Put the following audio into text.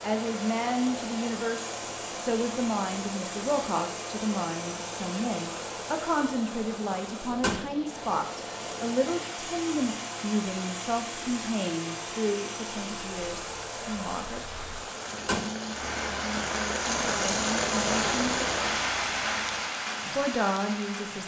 As is man to the universe, so was the mind of Mr. Wilcox to the minds of some men, a concentrated light upon a tiny spot, a little 10-minute moving self-contained through the 20 years he martyred. Poor Dodd, he was assistant